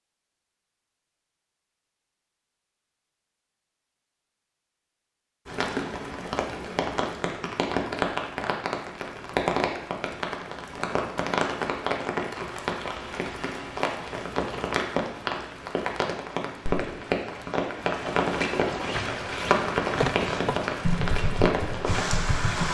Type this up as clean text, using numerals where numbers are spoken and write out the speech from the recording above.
(no speech)